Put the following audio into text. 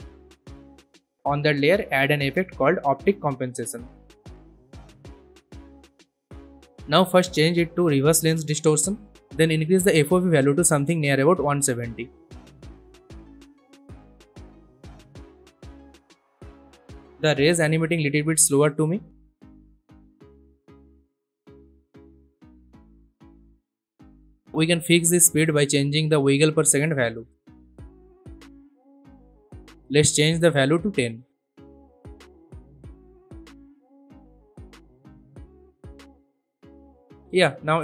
On that layer, add an effect called optic compensation. Now first change it to reverse lens distortion, then increase the FOV value to something near about 170. The rays animating little bit slower to me. We can fix the speed by changing the wiggle per second value. Let's change the value to 10. Yeah, now